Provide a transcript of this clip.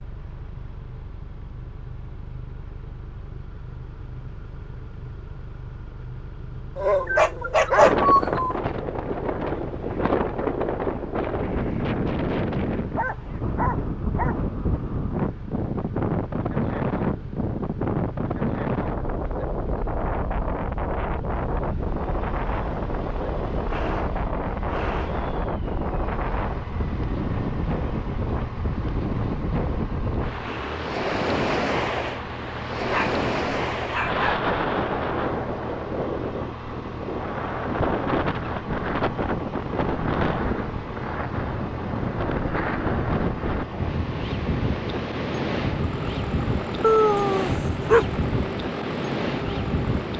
(no speech)